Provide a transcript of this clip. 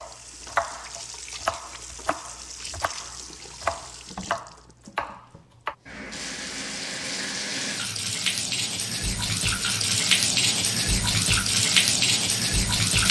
(no speech)